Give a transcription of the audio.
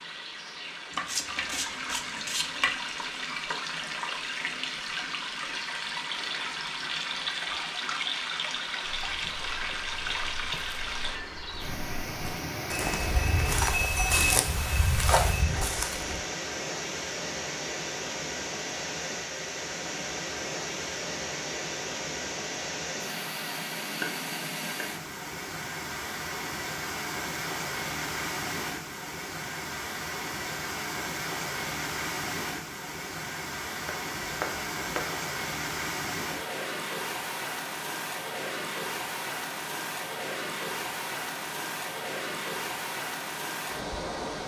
(no speech)